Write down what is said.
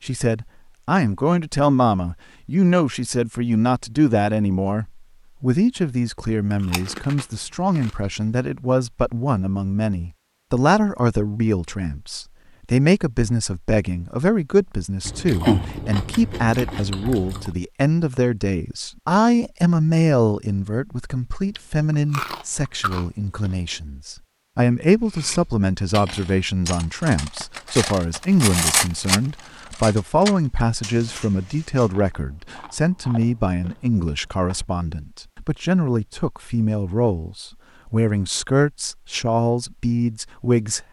She said, "I am going to tell Mama. You know she said for you not to do that any more." With each of these clear memories comes the strong impression that it was but one among many. The latter are the real tramps. They make a business of begging, a very good business too, and keep at it as a rule to the end of their days. I am a male invert with complete feminine sexual inclinations. I am able to supplement his observations on tramps, so far as England is concerned, by the following passages from a detailed record sent to me by an English correspondent, but generally took female roles, wearing skirts, shawls, beads, wigs,